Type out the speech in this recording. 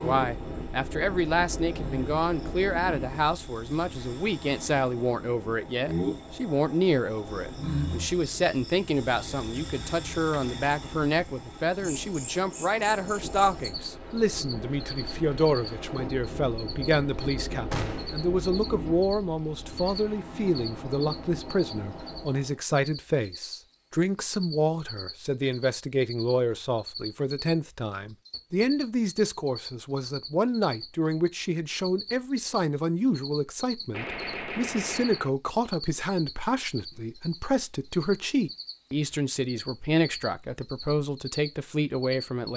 Why, after every last snake had been gone clear out of the house for as much as a week, Aunt Sally warn't over it yet. She warn't near over it. When she was settin' thinking about something, you could touch her on the back of her neck with a feather and she would jump right out of her stockings. Listen, Dmitri Fyodorovitch, my dear fellow, began the police captain, and there was a look of warm, almost fatherly feeling for the luckless prisoner on his excited face. Drink some water, said the investigating lawyer softly, for the 10th time. The end of these discourses was that one night during which she had shown every sign of unusual excitement, Mrs. Sinico caught up his hand passionately and pressed it to her cheek. The eastern cities were panic-struck at the proposal to take the fleet away from Atlanta.